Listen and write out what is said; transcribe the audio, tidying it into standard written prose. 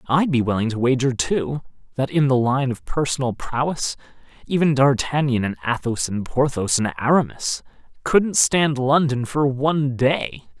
I'd be willing to wager, too, that in the line of personal prowess, even D'Artagnan and Athos and Porthos and Aramis couldn't stand London for one day.